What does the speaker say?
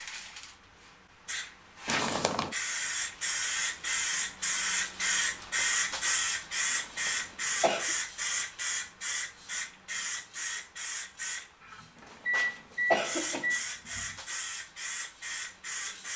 (no speech)